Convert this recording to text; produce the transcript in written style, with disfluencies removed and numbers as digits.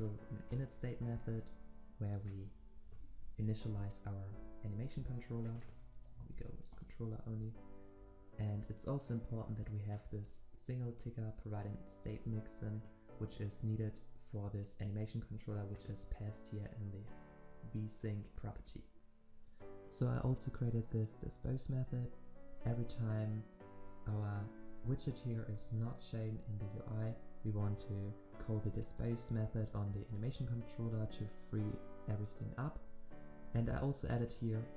So an init state method where we initialize our animation controller. We go with controller only. And it's also important that we have this single ticker providing state mixin, which is needed for this animation controller, which is passed here in the vsync property. So I also created this dispose method. Every time our widget here is not shown in the UI, we want to call the dispose method on the animation controller to free everything up. And I also added here